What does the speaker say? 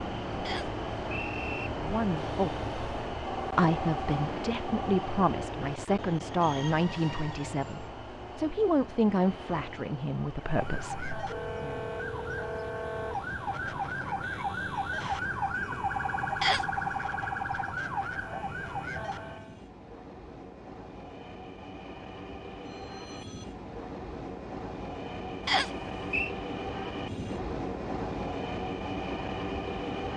Wonderful. I have been definitely promised my second star in 1927, so he won't think I'm flattering him with a purpose.